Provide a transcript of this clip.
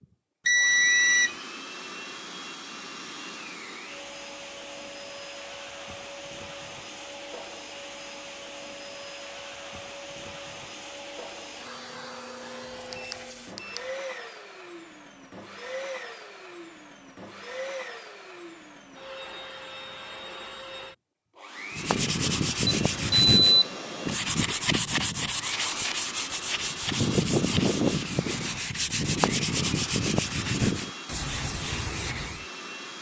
(no speech)